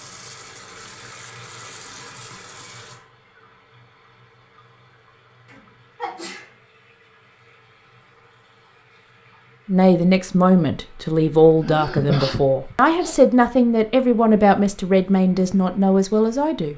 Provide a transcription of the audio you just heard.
nay, the next moment to leave all darker than before. I have said nothing that everyone about Mr. Redmayne does not know as well as I do.